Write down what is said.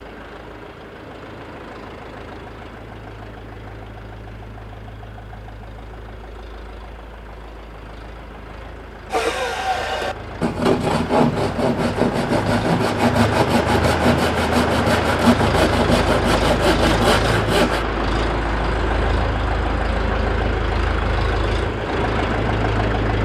(no speech)